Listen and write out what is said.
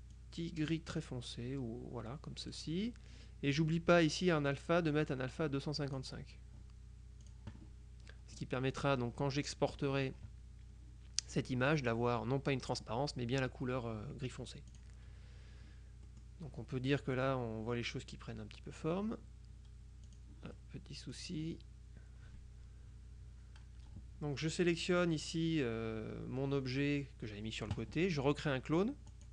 petit gris très foncé, ou voilà, comme ceci. Et j'oublie pas ici un alpha, de mettre un alpha à 255. Ce qui permettra, donc, quand j'exporterai cette image, d'avoir non pas une transparence, mais bien la couleur gris foncé. Donc on peut dire que là, on voit les choses qui prennent un petit peu forme. Petit souci. Donc je sélectionne ici mon objet que j'avais mis sur le côté, je recrée un clone,